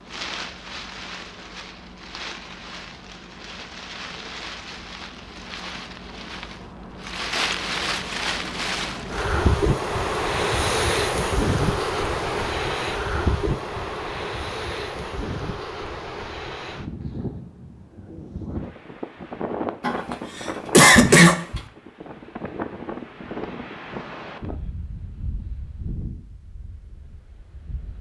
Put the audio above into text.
(no speech)